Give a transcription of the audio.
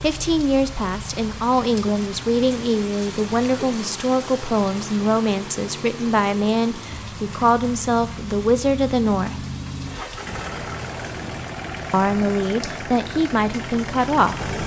15 years passed, and all England was reading eagerly the wonderful historical poems and romances written by a man who called himself the Wizard of the North. Far and believed that he might have been cut off,